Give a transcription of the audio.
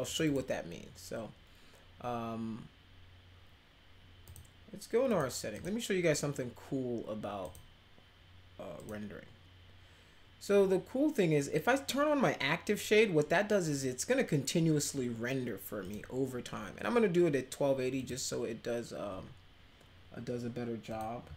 I'll show you what that means. So let's go into our setting. Let me show you guys something cool about rendering. So the cool thing is, if I turn on my active shade, what that does is it's going to continuously render for me over time. And I'm going to do it at 1280 just so it does a better job.